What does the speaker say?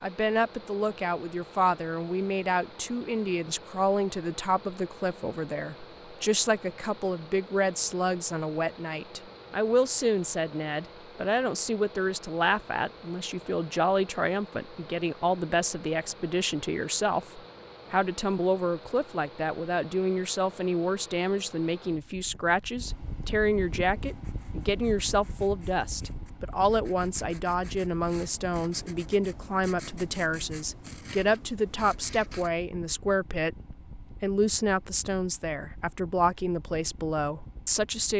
I've been up at the lookout with your father, and we made out 2 Indians crawling to the top of the cliff over there, just like a couple of big red slugs on a wet night." "I will soon," said Ned, "but I don't see what there is to laugh at, unless you feel jolly triumphant in getting all the best of the expedition to yourself. How to tumble over a cliff like that without doing yourself any worse damage than making a few scratches, tearing your jacket, and getting yourself full of dust." But all at once I dodge in among the stones and begin to climb up to the terraces, get up to the top stepway in the square pit, and loosen out the stones there, after blocking the place below. Such a state